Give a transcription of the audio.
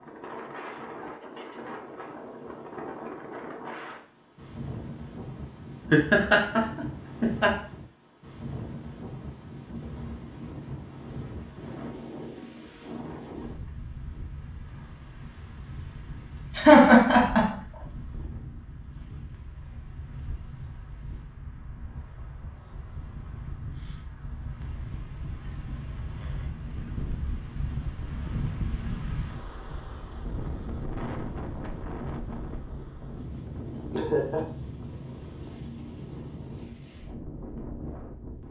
(no speech)